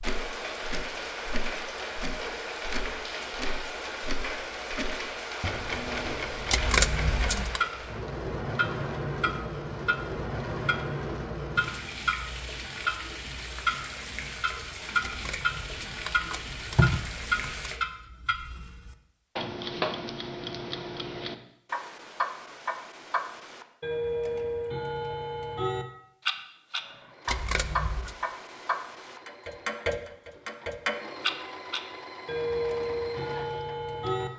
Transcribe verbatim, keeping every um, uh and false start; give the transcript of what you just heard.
(no speech)